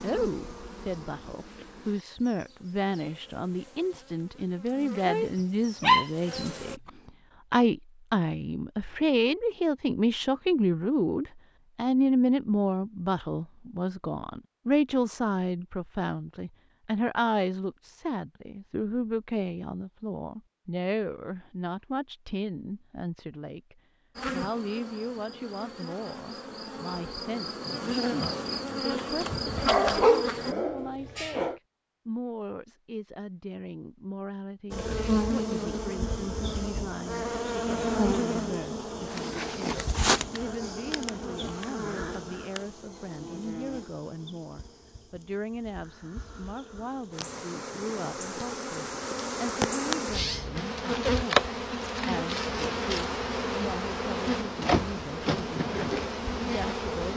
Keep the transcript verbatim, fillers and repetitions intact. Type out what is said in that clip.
"Oh," said Buttle, whose smirk vanished on the instant in a very red and dismal vacancy, "I I'm afraid he'll think me shockingly rude;" and in a minute more Buttle was gone. Rachel sighed profoundly, and her eyes looked sadly through her bouquet on the floor. "No, not much tin," answered Lake; "but I'll leave you what you want more. My sense is to question for my sake. Moore's is a daring morality. What do you think, for instance, of these lines, He had been vehemently enamoured of the heiress of Brandon a year ago and more, but during an absence Mark Wylder's suit grew up in Hertford, and Sir Harry Brandon at home, as, for truth, the one who covered his name eventually did, he asked to go